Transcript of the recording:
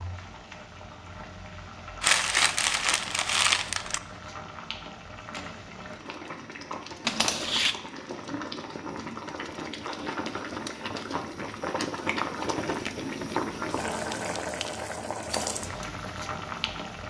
(no speech)